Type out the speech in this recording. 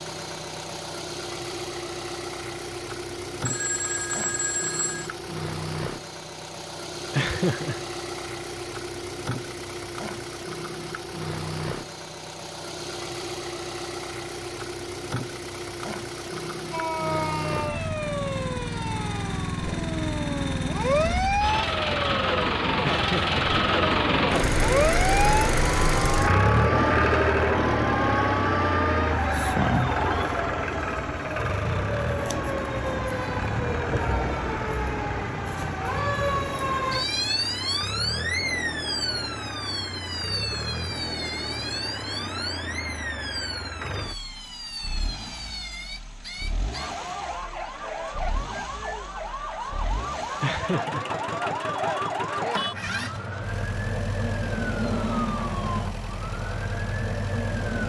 (no speech)